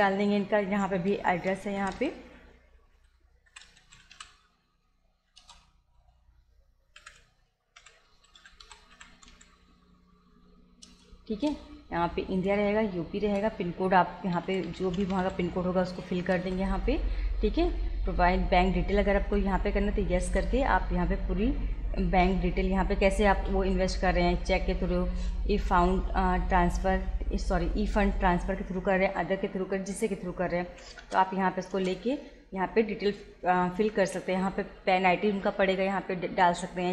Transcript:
डाल देंगे इनका, यहाँ पे भी एड्रेस है यहाँ पे। ठीक है, यहाँ पे इंडिया रहेगा, यूपी रहेगा, पिन कोड आप यहाँ पे जो भी वहाँ का पिन कोड होगा उसको फिल कर देंगे यहाँ पे। ठीक है, प्रोवाइड बैंक डिटेल अगर आपको यहाँ पे करना तो यस करके आप यहाँ पे पूरी बैंक डिटेल यहाँ पे कैसे आप वो इन्वेस्ट कर रहे हैं, चेक के थ्रू, ई फंड ट्रांसफ़र के थ्रू कर रहे हैं, अदर के थ्रू कर, जिससे के थ्रू कर रहे हैं, तो आप यहाँ पे इसको लेके यहाँ पे डिटेल फिल कर सकते हैं। यहाँ पे पैन आईडी उनका पड़ेगा, यहाँ पे डाल सकते हैं।